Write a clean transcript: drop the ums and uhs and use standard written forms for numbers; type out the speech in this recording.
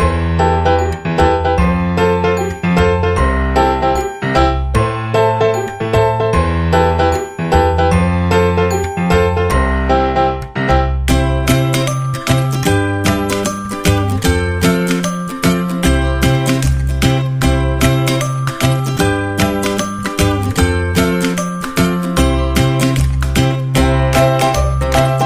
(no speech)